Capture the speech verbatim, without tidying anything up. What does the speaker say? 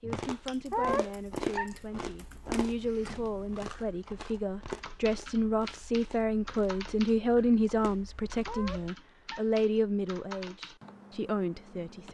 He was confronted by a man of two and twenty, unusually tall and athletic of figure, dressed in rough seafaring clothes, and who held in his arms, protecting her, a lady of middle age. She owned thirty-three.